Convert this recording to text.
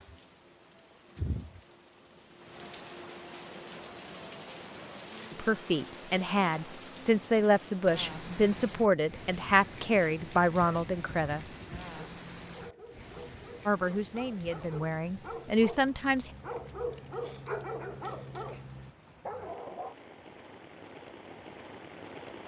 per feet and had, since they left the bush, been supported and half carried by Ronald and Greta. Barber, whose name he had been wearing, and who sometimes